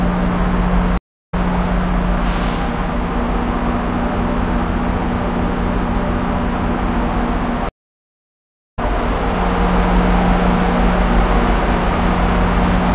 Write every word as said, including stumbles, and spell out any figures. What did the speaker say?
(no speech)